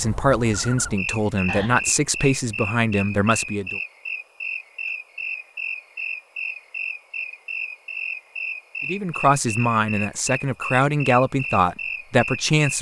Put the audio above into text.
and partly his instinct told him that not 6 paces behind him there must be a door. It even crossed his mind in that second of crowding, galloping thought that perchance